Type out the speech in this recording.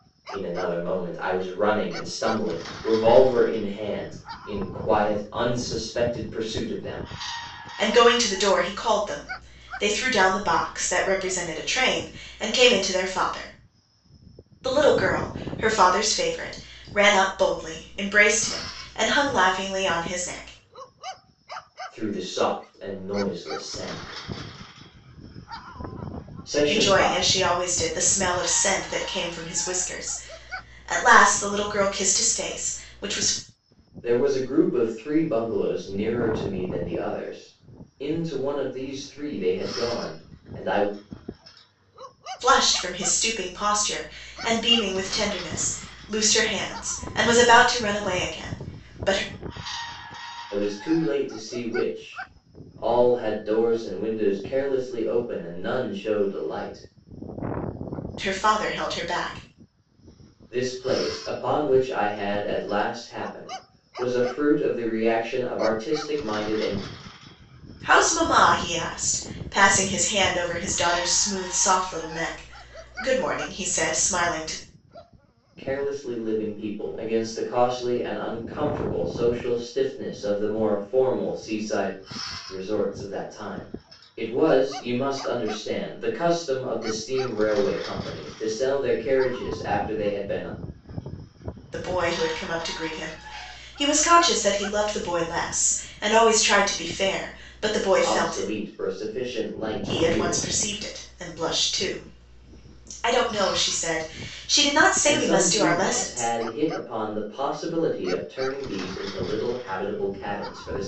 In another moment I was running and stumbling, revolver in hand, in quiet, unsuspected pursuit of them. And going to the door, he called them. They threw down the box that represented a train and came into their father. The little girl, her father's favorite, ran up boldly, embraced him, and hung laughingly on his neck. Through the soft and noiseless sand. Enjoying, as she always did, the smell of scent that came from his whiskers. At last the little girl kissed his face, which was... There was a group of 3 bungalows nearer to me than the others. Into one of these 3 they had gone, and I... Flushed from his stooping posture, and beaming with tenderness, loosed her hands, and was about to run away again, but I was too late to see which. All had doors and windows carelessly open, and none showed a light. Her father held her back. This place, upon which I had at last happened, was a fruit of the reaction of artistic-minded and... How's Mamma? He asked, passing his hand over his daughter's smooth, soft little neck. Good morning, he said, smiling to carelessly living people against the costly and uncomfortable social stiffness of the more formal seaside resorts of that time. It was, you must understand, the custom of the steam railway companies to sell their carriages after they had been on. The boy who had come up to greet him. He was conscious that he loved the boy less, and always tried to be fair, but the boy felt it. For a sufficient length. He at once perceived it, and blushed too. I don't know, she said. She did not say we must do our lessons. Had hit upon the possibility of turning these into little habitable cabins for the